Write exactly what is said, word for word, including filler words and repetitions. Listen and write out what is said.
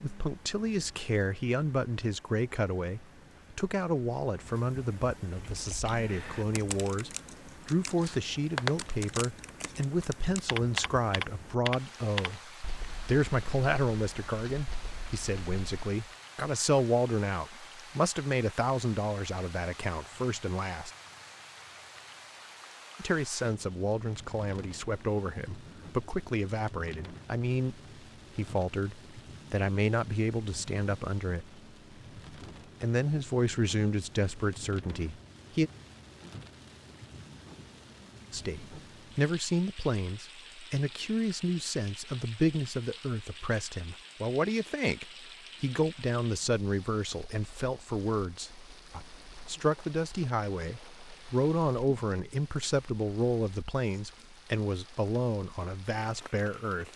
With punctilious care, he unbuttoned his gray cutaway, took out a wallet from under the button of the Society of Colonial Wars, drew forth a sheet of note paper, and with a pencil inscribed a broad O. "There's my collateral, Mister Cargan," he said whimsically. "Gotta sell Waldron out. Must have made a thousand dollars out of that account, first and last." A momentary sense of Waldron's calamity swept over him, but quickly evaporated. "I mean," he faltered, "that I may not be able to stand up under it." And then his voice resumed its desperate certainty. He had state, never seen the plains, and a curious new sense of the bigness of the earth oppressed him. "Well, what do you think?" He gulped down the sudden reversal and felt for words, struck the dusty highway, rode on over an imperceptible roll of the plains, and was alone on a vast bare earth.